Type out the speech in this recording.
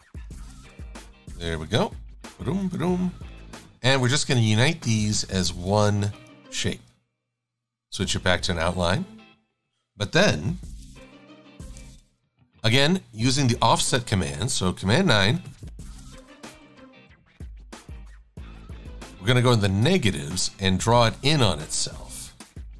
There we go. Ba-doom, ba-doom. And we're just going to unite these as one shape. Switch it back to an outline. But then, again, using the offset command, so command 9, we're going to go in the negatives and draw it in on itself.